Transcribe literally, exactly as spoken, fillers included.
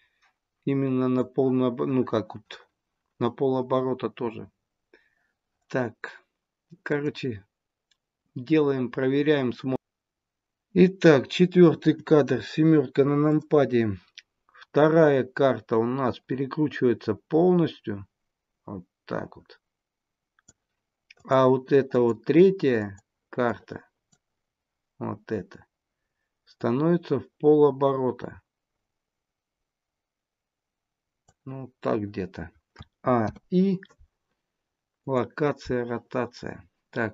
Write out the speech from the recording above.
Именно на полную, ну как вот, на полоборота тоже. Так, короче, делаем, проверяем, смотрим. Итак, четвертый кадр, семерка на нампаде. Вторая карта у нас перекручивается полностью. Вот так вот. А вот эта вот третья карта, вот эта, становится в полоборота. Ну, так где-то. А, и локация, ротация. Так.